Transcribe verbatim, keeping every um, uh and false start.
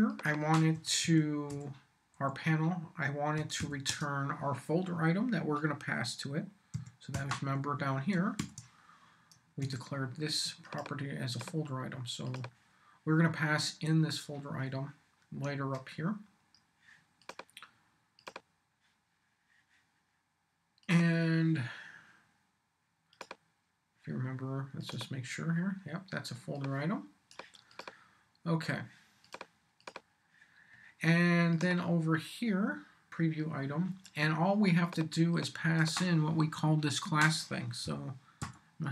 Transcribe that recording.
I want it to, our panel, I want it to return our folder item that we're going to pass to it. So that was, remember down here, we declared this property as a folder item. So we're going to pass in this folder item later up here. And if you remember, let's just make sure here. Yep, that's a folder item. Okay. And then over here, preview item, and all we have to do is pass in what we call this class thing. So